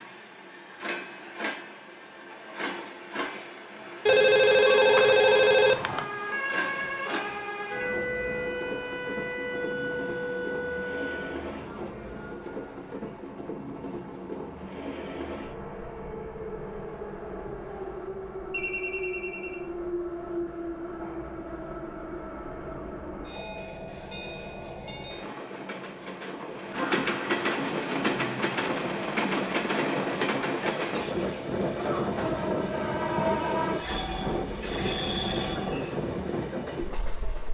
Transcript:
(no speech)